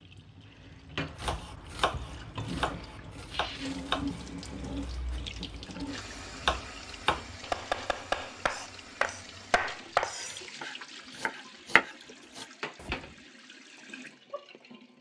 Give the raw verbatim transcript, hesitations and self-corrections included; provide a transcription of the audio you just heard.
(no speech)